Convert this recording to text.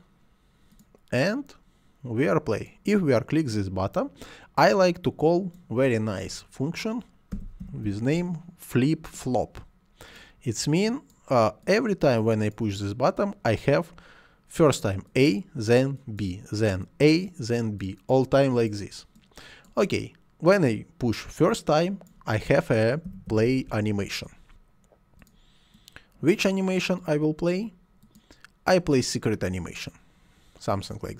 And we are play. If we are click this button, I like to call very nice function with name flip flop. It's mean every time when I push this button, I have first time A, then B, then A, then B, all time like this. Okay, when I push first time, I have a play animation. Which animation I will play? I play secret animation, something like